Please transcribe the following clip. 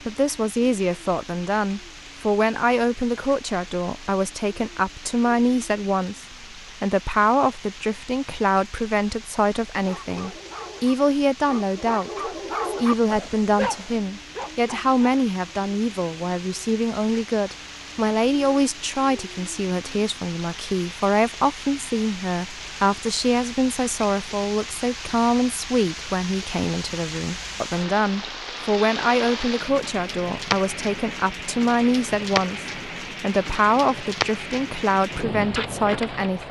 But this was easier thought than done, for when I opened the courtyard door, I was taken up to my knees at once, and the power of the drifting cloud prevented sight of anything. Evil he had done, no doubt. Evil had been done to him. Yet how many have done evil while receiving only good? My lady always tried to conceal her tears from the Marquis, for I have often seen her, after she has been so sorrowful, look so calm and sweet when he came into the room. But then done, for when I opened the courtyard door, I was taken up to my knees at once, and the power of the drifting cloud prevented sight of anything.